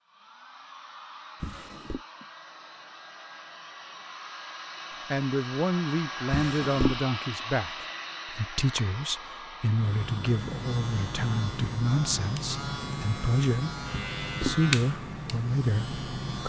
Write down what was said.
and with one leap landed on the donkey's back. And teachers, in order to give all their time to nonsense and pleasure, sooner or later